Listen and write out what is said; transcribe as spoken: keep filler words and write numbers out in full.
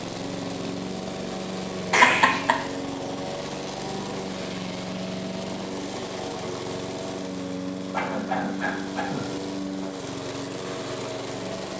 (no speech)